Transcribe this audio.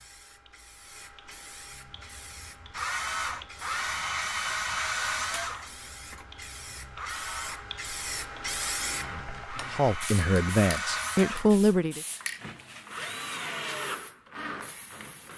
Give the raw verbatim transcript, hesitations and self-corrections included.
Halt in her advance. At full liberty to...